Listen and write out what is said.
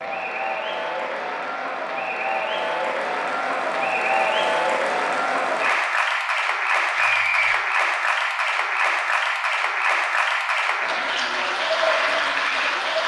(no speech)